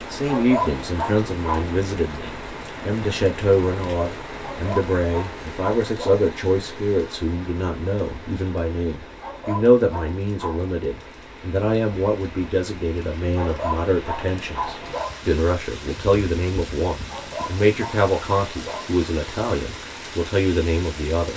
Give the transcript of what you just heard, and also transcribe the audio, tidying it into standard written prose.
Same evening, some friends of mine visited me. M. de Chateau Renaud, M. de Bray, and 5 or 6 other choice spirits whom you do not know, even by name. You know that my means are limited, and that I am what would be designated a man of moderate pretensions. In Russia, will tell you the name of one, and Major Cavalcanti, who is an Italian, will tell you the name of the other.